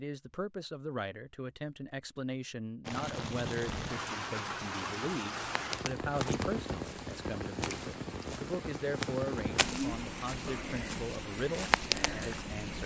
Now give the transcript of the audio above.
It is the purpose of the writer to attempt an explanation not of whether the Christian faith can be believed, but of how he personally has come to believe it. The book is therefore arranged upon the positive principle of a riddle and its answer.